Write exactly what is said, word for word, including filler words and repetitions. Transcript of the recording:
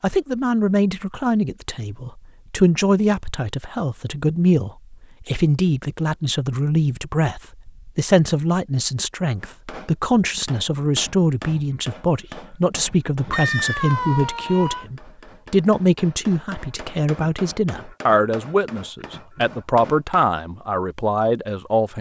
I think the man remained reclining at the table to enjoy the appetite of health at a good meal, if indeed the gladness of the relieved breath, the sense of lightness and strength, the consciousness of a restored obedience of body, not to speak of the presence of him who had cured him, did not make him too happy to care about his dinner. "Hired as witnesses at the proper time," I replied as offhand